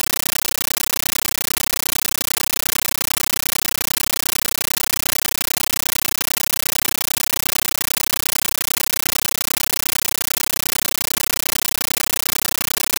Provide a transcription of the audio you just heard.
(no speech)